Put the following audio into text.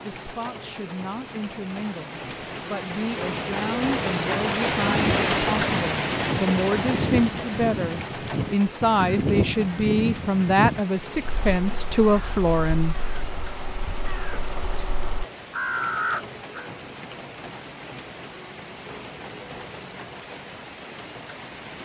The spots should not intermingle, but be as round and well defined as possible, the more distinct the better. In size they should be from that of a sixpence to a florin.